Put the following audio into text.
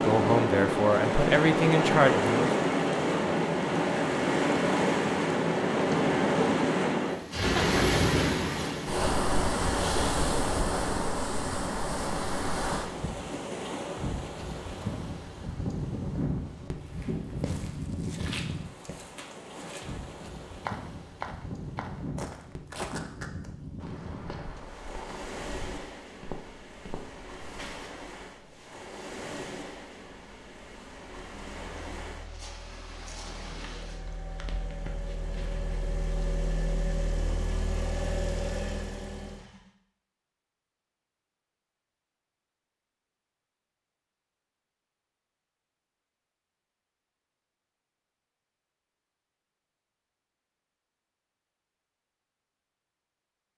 Go home, therefore, and put everything in charge of you.